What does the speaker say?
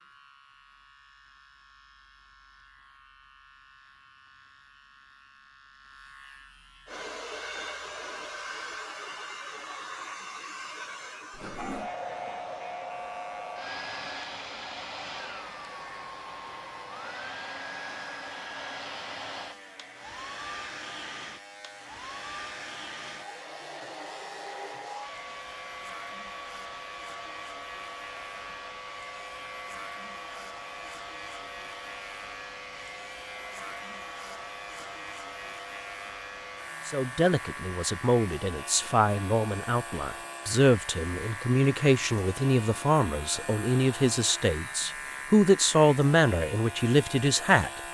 So delicately was it moulded in its fine Norman outline, observed him in communication with any of the farmers on any of his estates, who that saw the manner in which he lifted his hat,